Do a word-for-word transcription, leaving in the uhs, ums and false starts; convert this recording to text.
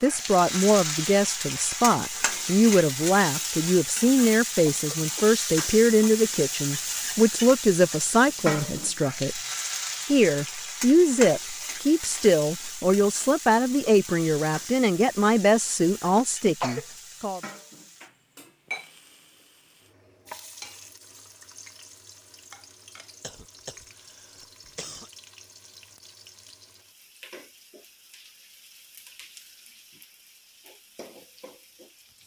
This brought more of the guests to the spot, and you would have laughed could you have seen their faces when first they peered into the kitchen, which looked as if a cyclone had struck it. "Here, you zip, keep still, or you'll slip out of the apron you're wrapped in and get my best suit all sticky," called.